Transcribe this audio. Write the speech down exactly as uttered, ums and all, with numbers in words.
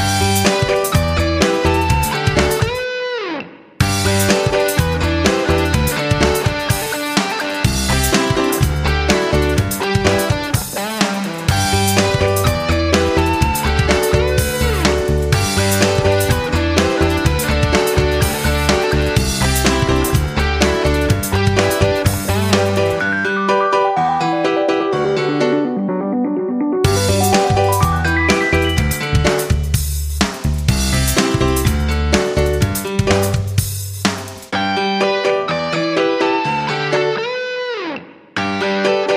(no speech)